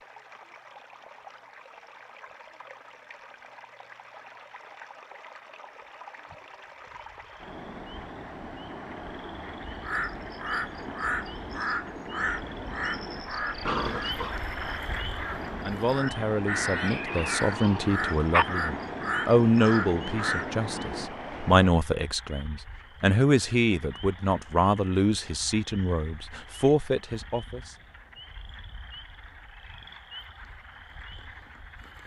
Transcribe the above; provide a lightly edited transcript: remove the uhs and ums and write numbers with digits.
And voluntarily submit their sovereignty to a lovely woman. O noble piece of justice, mine author exclaims, and who is he that would not rather lose his seat and robes, forfeit his office,